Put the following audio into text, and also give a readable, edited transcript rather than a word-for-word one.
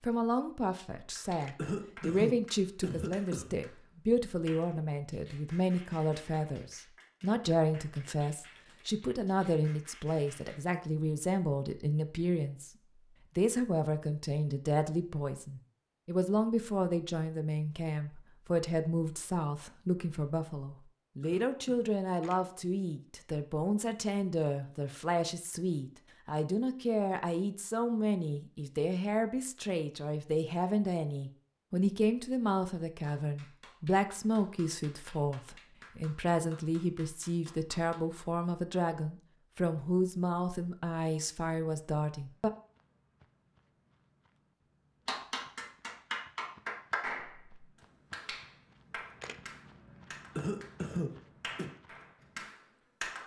From a long puff-fetched sack, the Raven Chief took a slender stick, beautifully ornamented with many colored feathers. Not daring to confess, she put another in its place that exactly resembled it in appearance. This, however, contained a deadly poison. It was long before they joined the main camp, for it had moved south, looking for buffalo. "Little children I love to eat, their bones are tender, their flesh is sweet. I do not care, I eat so many, if their hair be straight or if they haven't any." When he came to the mouth of the cavern, black smoke issued forth, and presently he perceived the terrible form of a dragon, from whose mouth and eyes fire was darting.